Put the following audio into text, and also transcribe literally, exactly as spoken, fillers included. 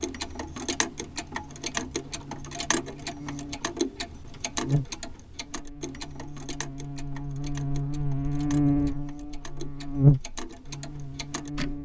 (no speech)